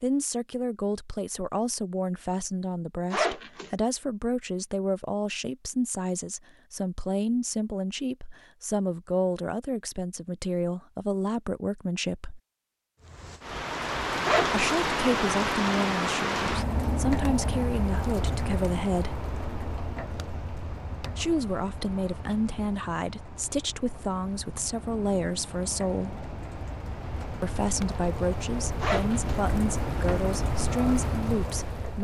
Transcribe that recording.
Thin circular gold plates were also worn fastened on the breast, and as for brooches, they were of all shapes and sizes, some plain, simple, and cheap, some of gold or other expensive material of elaborate workmanship. A short cape was often worn on the shoulders, sometimes carrying a hood to cover the head. Shoes were often made of untanned hide, stitched with thongs with several layers for a sole. Were fastened by brooches, pins, buttons, girdles, strings, and loops,